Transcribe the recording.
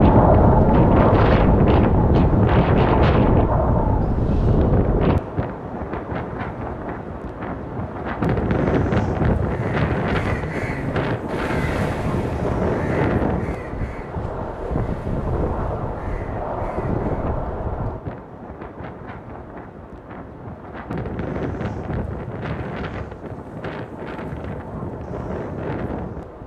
(no speech)